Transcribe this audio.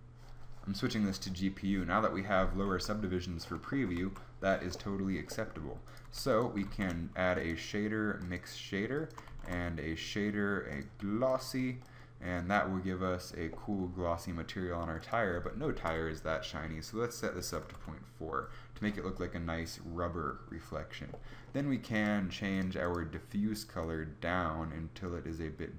I'm switching this to GPU. Now that we have lower subdivisions for preview, that is totally acceptable. So we can add a shader, mix shader, and a shader, a glossy, and that will give us a cool glossy material on our tire, but no tire is that shiny, so let's set this up to 0.4 to make it look like a nice rubber reflection. Then we can change our diffuse color down until it is a bit